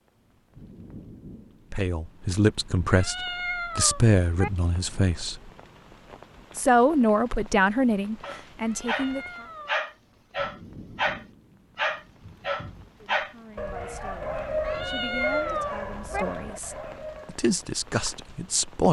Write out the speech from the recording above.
Pale, his lips compressed, despair written on his face. So Nora put down her knitting and taking the cat by the stove, she began to tell them stories. It is disgusting. It's spoiled.